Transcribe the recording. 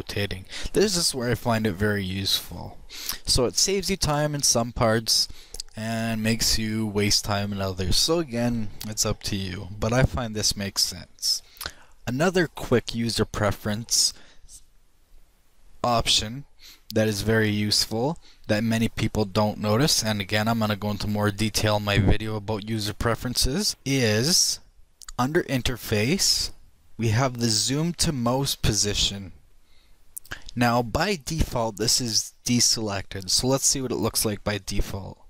rotating. This is where I find it very useful. So it saves you time in some parts and makes you waste time in others. So again, it's up to you, but I find this makes sense. Another quick user preference option that is very useful that many people don't notice, and again I'm going to go into more detail in my video about user preferences, is under interface we have the zoom to mouse position. Now by default this is deselected, so let's see what it looks like by default.